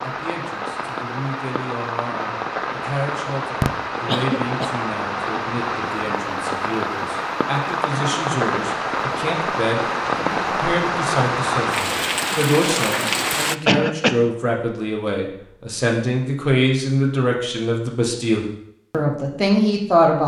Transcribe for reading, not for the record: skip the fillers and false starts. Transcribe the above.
At the entrance to the Munich Online, a carriage halted, the way being too narrow to admit of the entrance of vehicles. At the physician's orders, a camp bed appeared beside the sofa. The door slammed, and the carriage drove rapidly away, ascending the quays in the direction of the Bastille. Of the thing he thought about